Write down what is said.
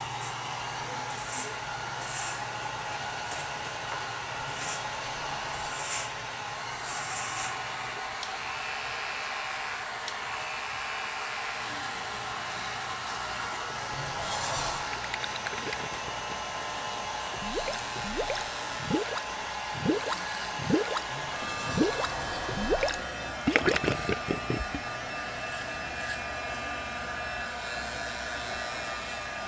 (no speech)